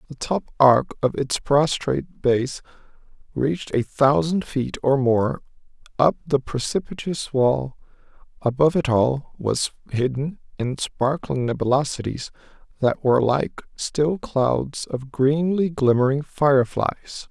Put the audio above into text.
The top arc of its prostrate base reached 1,000 feet or more up the precipitous wall. Above it all was hidden in sparkling nebulosities that were like still clouds of greenly glimmering fireflies.